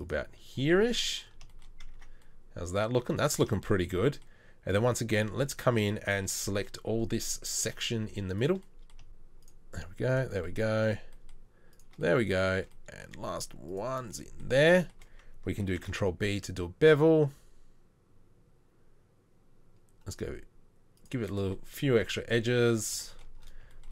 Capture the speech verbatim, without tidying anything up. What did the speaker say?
about here-ish. How's that looking? That's looking pretty good. And then once again, let's come in and select all this section in the middle. There we go, there we go. There we go. And last one's in there. We can do Control B to do a bevel. Let's go give it a little few extra edges.